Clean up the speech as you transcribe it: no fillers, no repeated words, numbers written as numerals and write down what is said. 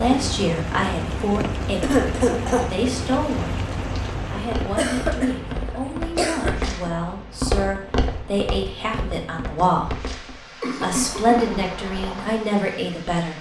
Last year, I had 4 eggs. They stole one. I had 1 victory, only one. Well, sir, they ate half of it on the wall. A splendid nectarine. I never ate a better.